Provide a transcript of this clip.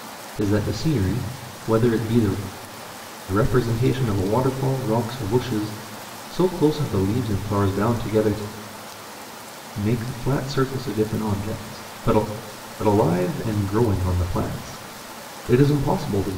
is that the scenery, whether it be the representation of a waterfall, rocks, or bushes, so close have the leaves and flowers bound together to make the flat surface of different objects, but alive and growing on the plants. It is impossible to